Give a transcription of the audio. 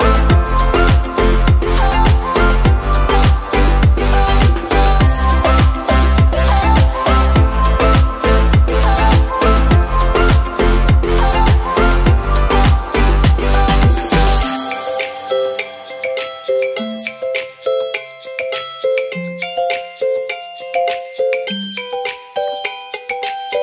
(no speech)